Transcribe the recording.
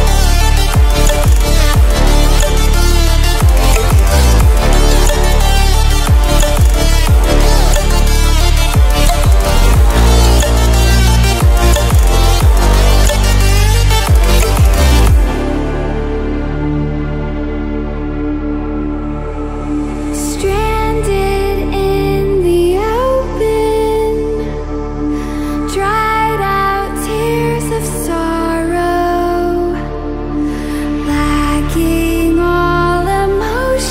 (no speech)